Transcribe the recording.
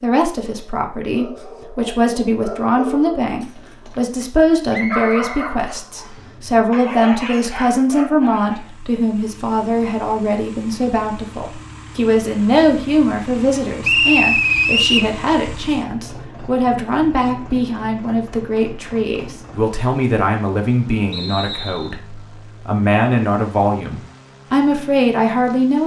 The rest of his property, which was to be withdrawn from the bank, was disposed of in various bequests, several of them to those cousins in Vermont to whom his father had already been so bountiful. He was in no humor for visitors, and, if she had had a chance, would have drawn back behind one of the great trees. You will tell me that I am a living being and not a code, a man and not a volume. I'm afraid I hardly know